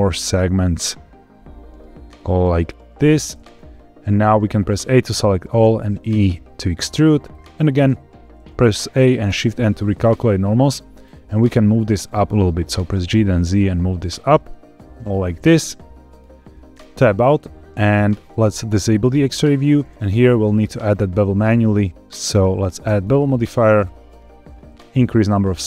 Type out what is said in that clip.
more segments like this. And now we can press A to select all and E to extrude. And again, press A and Shift N to recalculate normals. And we can move this up a little bit. So press G then Z and move this up like this. Tab out and let's disable the X-ray view. And here we'll need to add that bevel manually. So let's add bevel modifier, increase number of